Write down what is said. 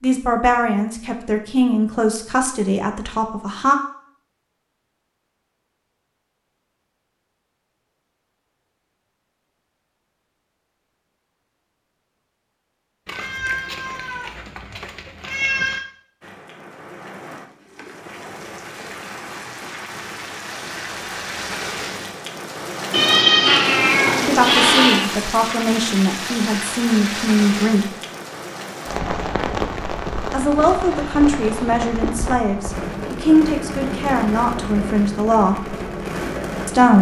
These barbarians kept their king in close custody at the top of a high the proclamation that he had seen King drink. As the wealth of the country is measured in slaves, the king takes good care not to infringe the law. Stone